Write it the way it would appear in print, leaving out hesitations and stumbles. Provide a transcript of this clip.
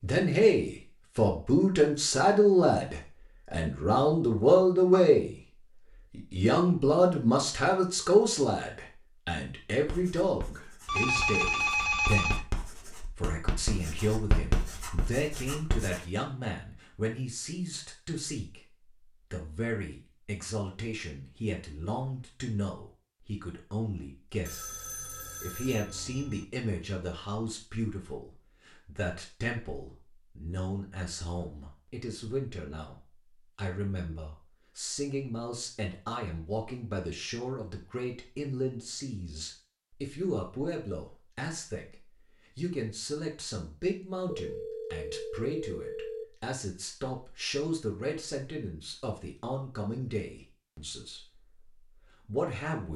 Then hey, for boot and saddle, lad, and round the world away. Young blood must have its course, lad, and every dog his day. Then, for I could see and hear with him, there came to that young man, when he ceased to seek, the very exaltation he had longed to know. He could only guess, if he had seen the image of the house beautiful, that temple known as home. It is winter now. I remember Singing Mouse and I am walking by the shore of the great inland seas. If you are Pueblo, Aztec, you can select some big mountain and pray to it, as its top shows the red sentinels of the oncoming day. What have we?